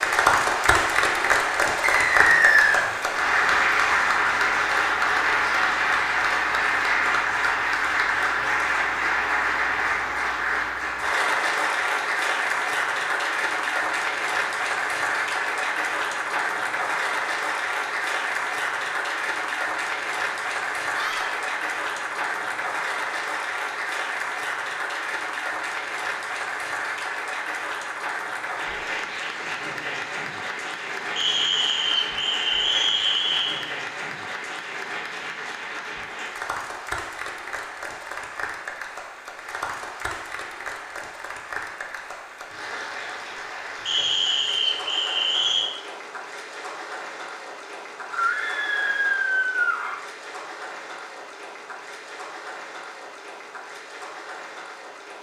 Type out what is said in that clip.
(no speech)